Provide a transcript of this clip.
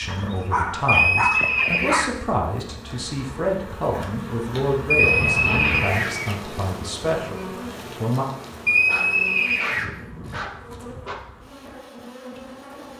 over ties, and was surprised to see Fred Cullen with Lord Railes on tracks up by the special for